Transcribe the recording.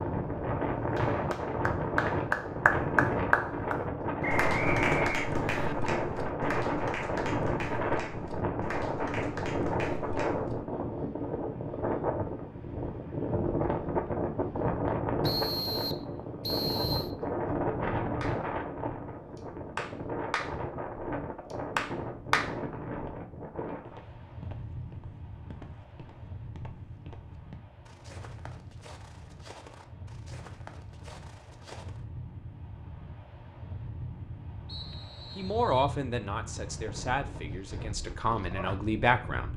He more often than not sets their sad figures against a common and ugly background.